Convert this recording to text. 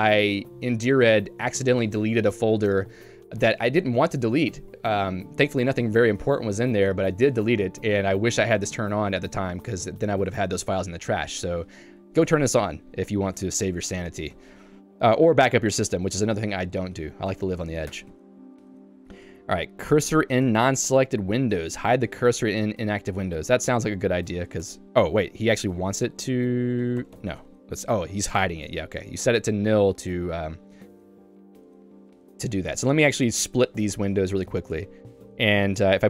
I, in DRED, accidentally deleted a folder that I didn't want to delete. Thankfully, nothing very important was in there, but I did delete it, and I wish I had this turned on at the time, because then I would have had those files in the trash. So go turn this on if you want to save your sanity. Or back up your system, which is another thing I don't do. I like to live on the edge. All right, cursor in non-selected windows. Hide the cursor in inactive windows. That sounds like a good idea, because... Oh, wait, he actually wants it to... No. Oh, he's hiding it. Yeah, okay. You set it to nil to do that. So let me actually split these windows really quickly. And if I